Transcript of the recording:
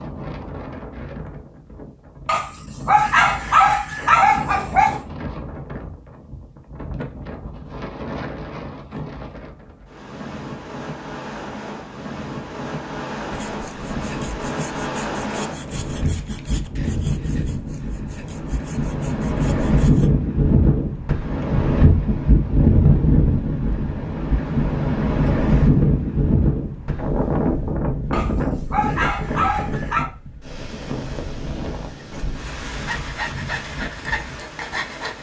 (no speech)